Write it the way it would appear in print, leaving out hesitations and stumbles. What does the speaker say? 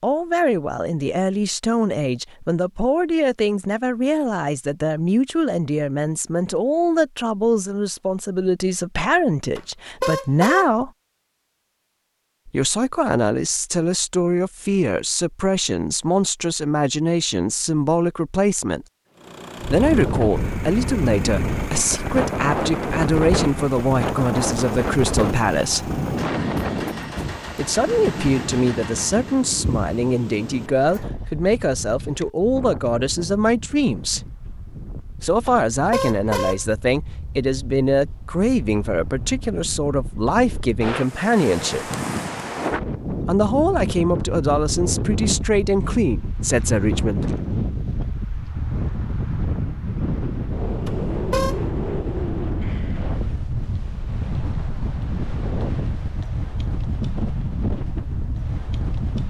All very well in the early Stone Age, when the poor dear things never realized that their mutual endearments meant all the troubles and responsibilities of parentage. But now... Your psychoanalysts tell a story of fears, suppressions, monstrous imaginations, symbolic replacement. Then I recall, a little later, a secret abject adoration for the white goddesses of the Crystal Palace. It suddenly appeared to me that a certain smiling and dainty girl could make herself into all the goddesses of my dreams. So far as I can analyze the thing, it has been a craving for a particular sort of life-giving companionship. On the whole, I came up to adolescence pretty straight and clean, said Sir Richmond.